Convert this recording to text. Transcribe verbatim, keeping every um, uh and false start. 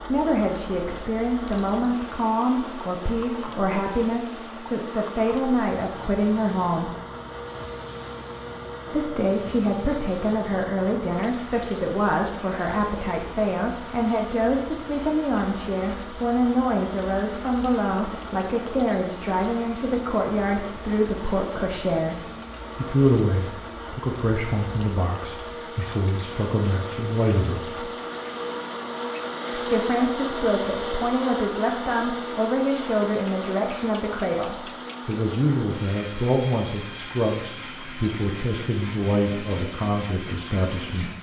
Never had she experienced a moment's calm or peace or happiness since the fatal night of quitting her home. This day she had partaken of her early dinner, such as it was, for her appetite failed, and had dozed to sleep in the armchair when a noise arose from below, like a carriage driving into the courtyard through the porte-cochere. He threw it away, took a fresh one from the box, before he struck a match and lighted it. Sir Francis broke it, pointing with his left thumb over his shoulder in the direction of the cradle. It was usual to have twelve months of scrubs before testing the life of a convict establishment.